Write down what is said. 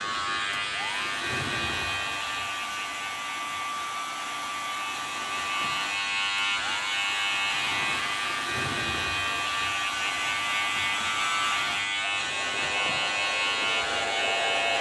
(no speech)